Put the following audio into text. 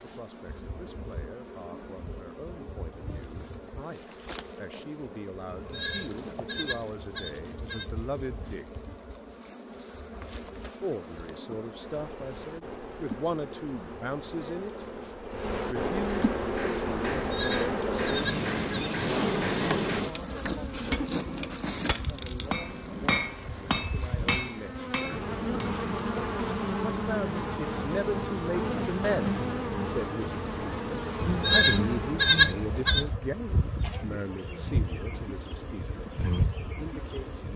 The prospects of this player are, from her own point of view, bright, as she will be allowed to field for 2 hours a day the beloved Dick. Ordinary sort of stuff, I said, with 1 or 2 bounces in it. Refused peacefully to state What about It's Never Too Late to Marry, said Mrs. Peter. I believe he's playing a different game, murmured Celia to Mrs. Peter. Indicates